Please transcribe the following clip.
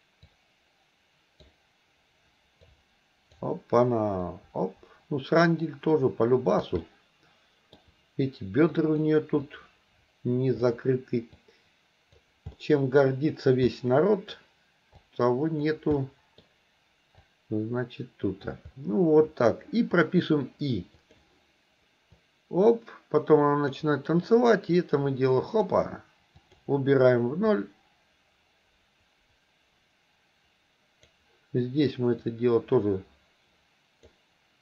Оп, она. Оп. Ну, Срандель тоже по любасу. Эти бедра у нее тут не закрыты. Чем гордится весь народ, того нету, значит, тут. Ну, вот так. И прописываем И. Оп. Потом она начинает танцевать. И это мы делаем хопа. Убираем в 0. Здесь мы это дело тоже